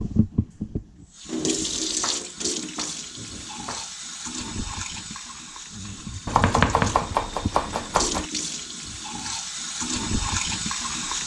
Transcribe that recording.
(no speech)